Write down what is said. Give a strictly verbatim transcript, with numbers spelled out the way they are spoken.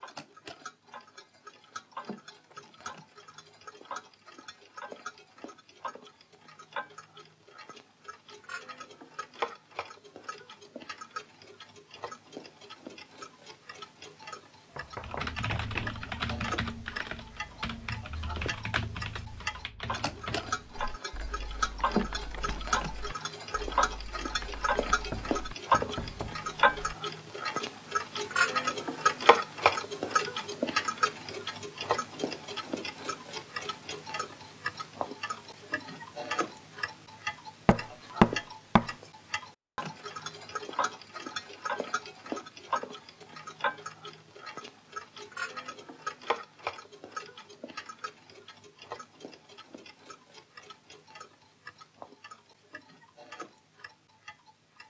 (no speech)